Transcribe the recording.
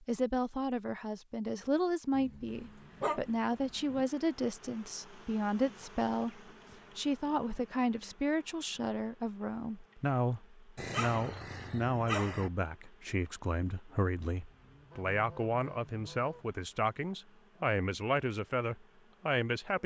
Isabel thought of her husband as little as might be, but now that she was at a distance, beyond its spell, she thought with a kind of spiritual shudder of Rome. Now I will go back, she exclaimed hurriedly. Laocoon of himself with his stockings. I am as light as a feather. I am as happy